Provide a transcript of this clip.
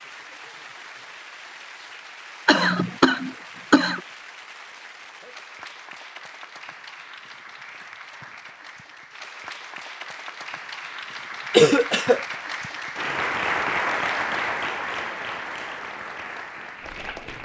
(no speech)